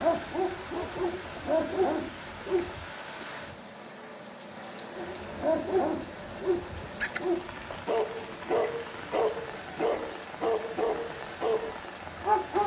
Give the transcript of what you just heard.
(no speech)